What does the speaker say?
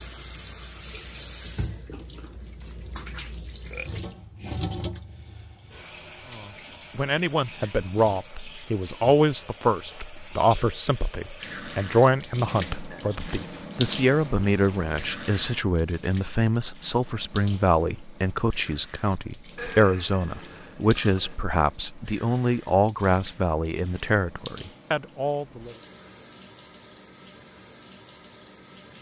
When anyone had been robbed, he was always the first to offer sympathy and join in the hunt for the thief. The Sierra Bonita Ranch is situated in the famous Sulphur Spring Valley in Cochise County, Arizona, which is, perhaps, the only all-grass valley in the territory.